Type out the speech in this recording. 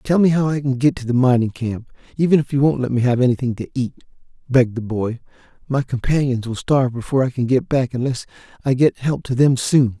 Tell me how I can get to the mining camp, even if you won't let me have anything to eat," begged the boy. "My companions will starve before I can get back unless I get help to them soon."